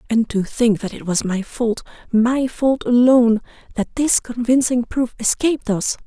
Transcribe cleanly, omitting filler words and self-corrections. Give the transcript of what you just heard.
And to think that it was my fault alone, that this convincing proof escaped us.